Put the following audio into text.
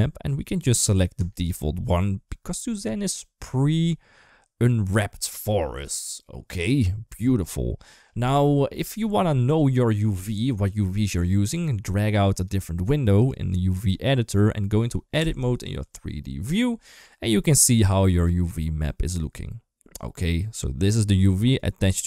and we can just select the default one because Suzanne is pre-unwrapped for us. Okay, beautiful. Now, if you want to know your UV, what UVs you're using, drag out a different window in the UV editor and go into edit mode in your 3D view, and you can see how your UV map is looking. Okay, so this is the UV attached